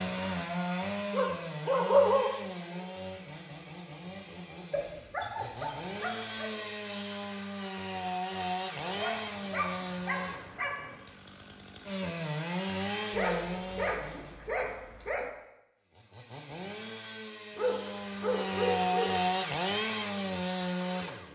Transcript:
(no speech)